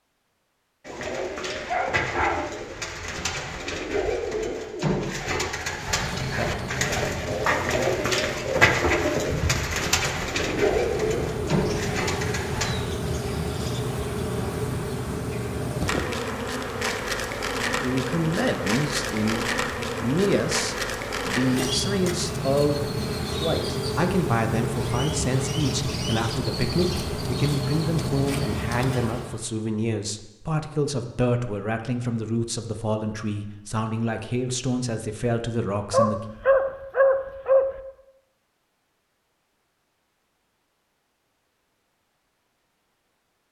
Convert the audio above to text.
commends in Aeneas the science of flight. I can buy them for 5 cents each, and after the picnic, we can bring them home and hang them up for souvenirs. Particles of dirt were rattling from the roots of the fallen tree, sounding like hailstones as they fell to the rocks and the...